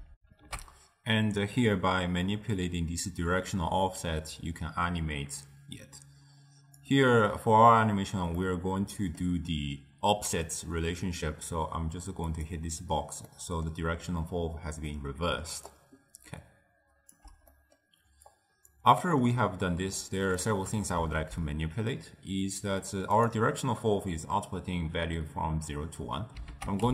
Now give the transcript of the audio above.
And here, by manipulating this directional offset, you can animate it. Here, for our animation, we're going to do the offset relationship. So I'm just going to hit this box. So the direction of fold has been reversed. Okay. After we have done this, there are several things I would like to manipulate. Is that our directional fold is outputting value from 0 to 1. I'm going